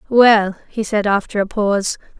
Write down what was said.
"Well," he said after a pause,